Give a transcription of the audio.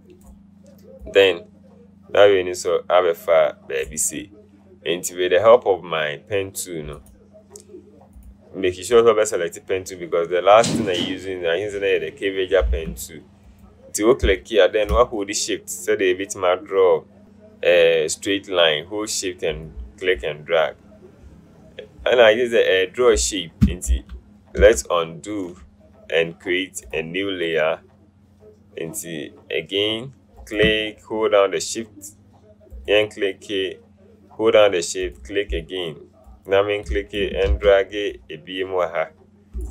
Then that way you so have a far baby see. And with the help of my pen tool, making sure to select pen tool because the last thing I using the KVJ pen tool. To work like here, then what would the shift so they bit my draw a straight line, hold shift and click and drag. And I use a draw shape into let's undo and create a new layer into again click, hold down the shift and click it, hold down the shift, click again. Now I'm click it and drag it a bit more.